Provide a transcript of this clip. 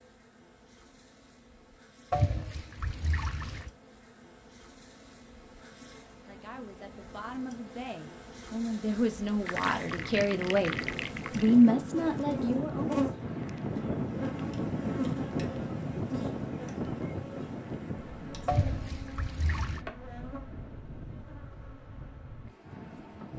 Like I was at the bottom of the bay, only there was no water to carry the weight. We must not let your own...